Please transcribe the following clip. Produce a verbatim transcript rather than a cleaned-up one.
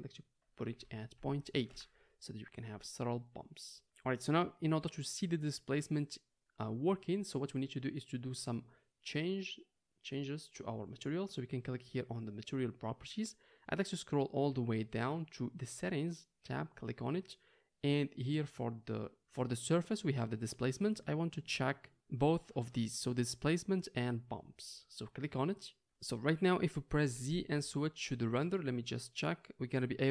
like to put it at zero point eight so that you can have subtle bumps. All right, so now in order to see the displacement uh, working, so what we need to do is to do some change changes to our material. So we can click here on the material properties. I'd like to scroll all the way down to the settings tab, click on it, and here for the for the surface we have the displacement. I want to check both of these, so displacement and bumps. So click on it. So right now if we press Z and switch to the render, let me just check, we're going to be able